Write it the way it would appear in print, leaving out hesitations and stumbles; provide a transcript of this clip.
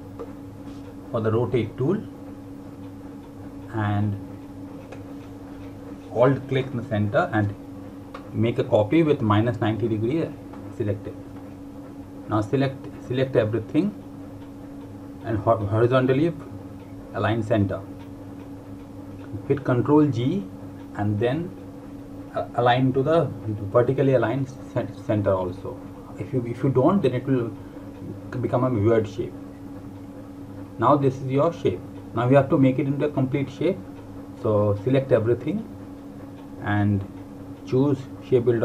for the rotate tool and alt click in the center and make a copy with -90 degree selected. Now select everything and horizontally align center. Hit Ctrl G and then align to the vertically aligned center also. If you don't, then it will become a weird shape. Now this is your shape. Now we have to make it into a complete shape. So select everything and choose Shape Builder